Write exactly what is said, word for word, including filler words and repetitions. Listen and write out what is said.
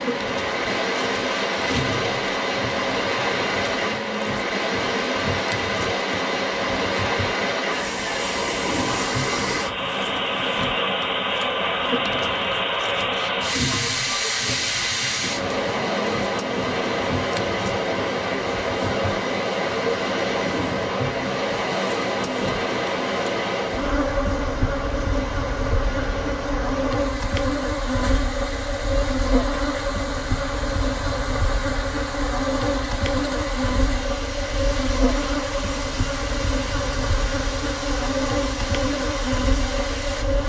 (no speech)